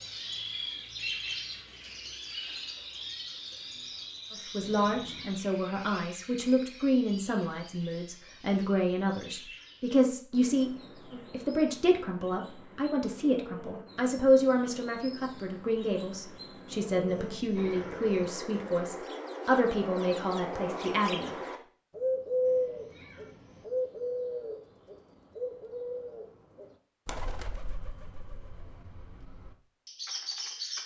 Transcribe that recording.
Her mouth was large, and so were her eyes, which looked green in some lights and moods and gray in others. Because, you see, if the bridge did crumple up, I'd want to see it crumple. I suppose you are Mr. Matthew Cuthbert of Green Gables?" she said in a peculiarly clear, sweet voice. "Other people may call that place the Avenue."